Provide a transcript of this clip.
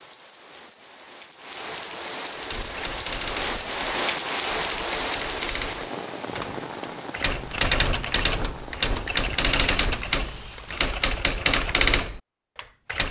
(no speech)